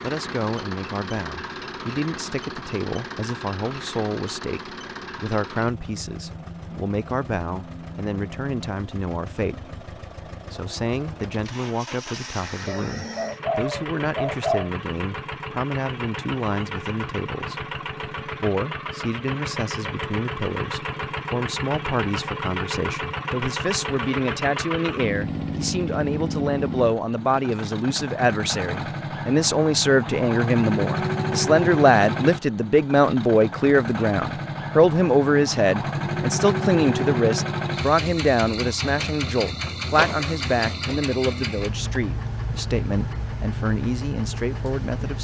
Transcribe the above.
Let us go and make our bow. We needn't stick at the table as if our whole soul was staked with our crown pieces. We'll make our bow, and then return in time to know our fate." So saying, the gentleman walked up to the top of the room. Those who were not interested in the game promenaded in 2 lines within the tables, or, seated in recesses between the pillars, formed small parties for conversation. Though his fists were beating a tattoo in the air, he seemed unable to land a blow on the body of his elusive adversary, and this only served to anger him the more. The slender lad lifted the big mountain boy clear of the ground, hurled him over his head, and still clinging to the wrist, brought him down with a smashing jolt, flat on his back in the middle of the village street. Statement, and for an easy and straightforward method of